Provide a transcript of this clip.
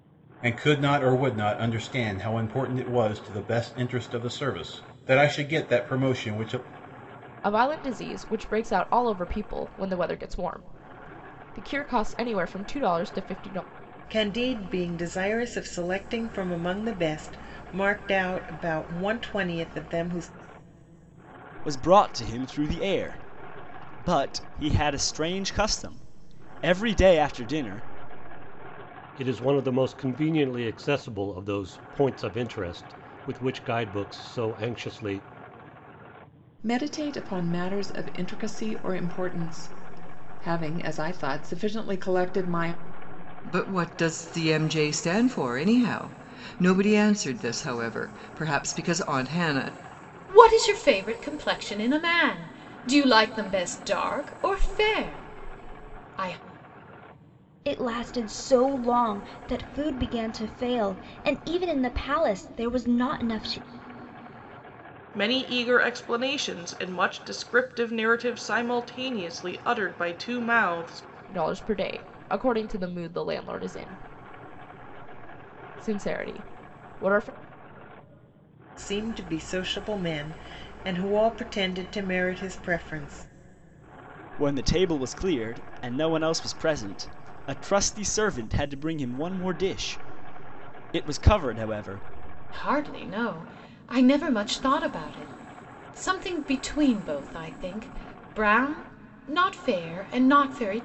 and could not or would not understand how important it was to the best interest of the service that I should get that promotion which... A violent disease which breaks out all over people when the weather gets warm. The cure costs anywhere from $2 to $50. Candide, being desirous of selecting from among the best, marked out about 1/20 of them who was brought to him through the air. But he had a strange custom. Every day after dinner, it is one of the most conveniently accessible of those points of interest with which guidebooks so anxiously meditate upon matters of intricacy or importance. Having, as I thought, sufficiently collected my... But what does the MJ stand for, anyhow? Nobody answered this, however, perhaps because Aunt Hannah... What is your favorite complexion in a man? Do you like them best dark or fair? It lasted so long that food began to fail, and even in the palace there was not enough to eat. Many eager explanations and much descriptive narrative simultaneously uttered by two mouths. $1 per day, according to the mood the landlord is in. Sincerity. What are seemed to be sociable men, and who all pretended to merit his preference. When the table was cleared, and no one else was present, a trusty servant had to bring him one more dish. It was covered, however. Hardly, no. I never much thought about it. Something between both, I think. Brown, not fair, and not very